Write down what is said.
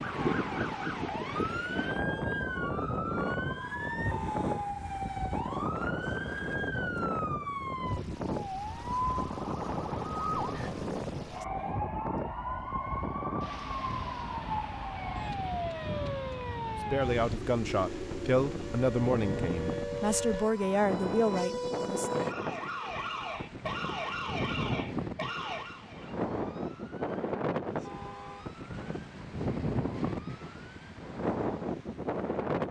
Barely out of gunshot, till another morning came. Master Bourgaillard, the wheelwright, was...